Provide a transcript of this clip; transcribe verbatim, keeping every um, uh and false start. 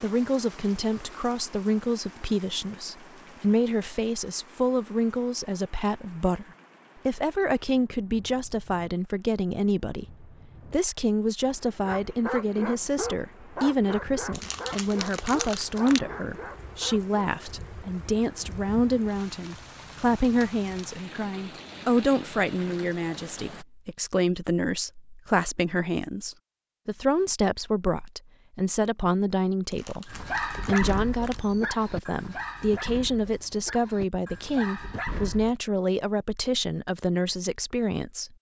The wrinkles of contempt crossed the wrinkles of peevishness, and made her face as full of wrinkles as a pat of butter. If ever a king could be justified in forgetting anybody, this king was justified in forgetting his sister, even at a christening. And when her papa stormed at her, she laughed and danced round and round him, clapping her hands and crying, "Oh, don't frighten me, your majesty," exclaimed the nurse, clasping her hands. The throne steps were brought and set upon the dining table, and John got upon the top of them. The occasion of its discovery by the king was naturally a repetition of the nurse's experience.